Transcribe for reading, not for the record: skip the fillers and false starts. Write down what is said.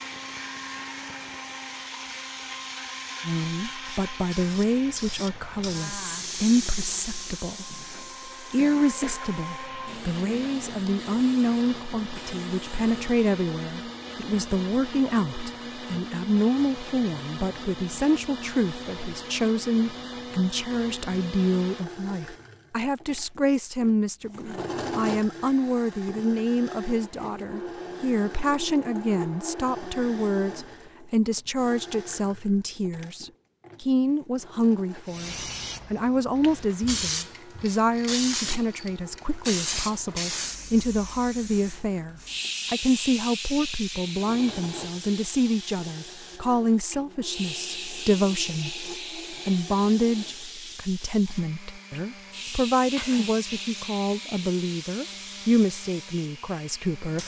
but by the rays which are colorless, imperceptible, irresistible, the rays of the unknown quantity which penetrate everywhere. It was the working out in abnormal form, but with essential truth of his chosen and cherished ideal of life. I have disgraced him, Mr. Good. I am unworthy the name of his daughter. Here, passion again stopped her words and discharged itself in tears. Keen was hungry for it, and I was almost as eager, desiring to penetrate as quickly as possible into the heart of the affair. I can see how poor people blind themselves and deceive each other, calling selfishness devotion, and bondage contentment. Provided he was what you call a believer. You mistake me, cries Cooper.